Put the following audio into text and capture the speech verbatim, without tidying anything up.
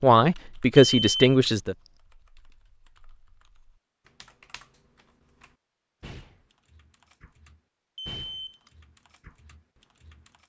Why? Because he distinguishes the